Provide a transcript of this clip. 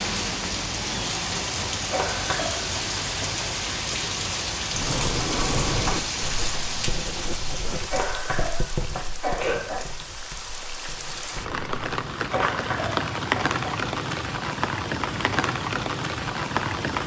(no speech)